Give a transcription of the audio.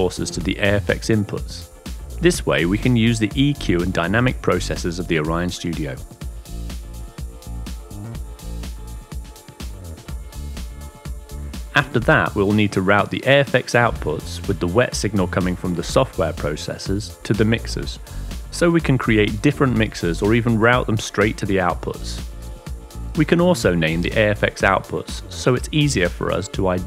sources to the AFX inputs. This way we can use the EQ and dynamic processors of the Orion Studio. After that, we'll need to route the AFX outputs with the wet signal coming from the software processors to the mixers, so we can create different mixers or even route them straight to the outputs. We can also name the AFX outputs, so it's easier for us to identify